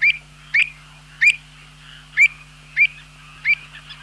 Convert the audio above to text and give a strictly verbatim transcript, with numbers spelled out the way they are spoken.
(no speech)